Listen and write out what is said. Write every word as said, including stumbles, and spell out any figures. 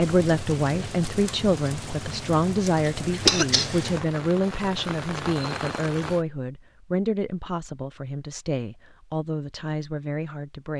Edward left a wife and three children, but the strong desire to be free, which had been a ruling passion of his being from early boyhood, rendered it impossible for him to stay, although the ties were very hard to break.